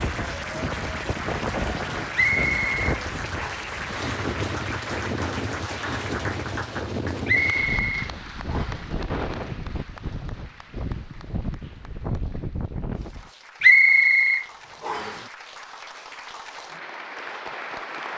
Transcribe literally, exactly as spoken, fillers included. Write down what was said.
(no speech)